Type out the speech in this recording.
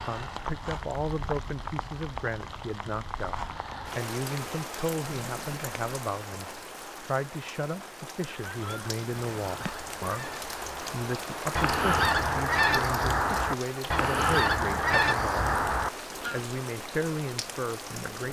Hans picked up all the broken pieces of granite he had knocked out, and using some tools he happened to have about him, tried to shut up the fissure he had made in the wall. But knew that the upper surface of these springs was situated at a very great height above, as we may fairly infer from the great